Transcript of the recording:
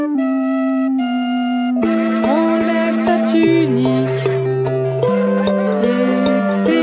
(no speech)